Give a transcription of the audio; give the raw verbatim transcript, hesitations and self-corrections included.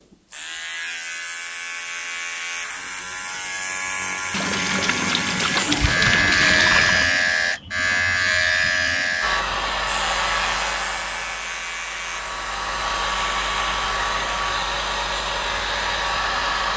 (no speech)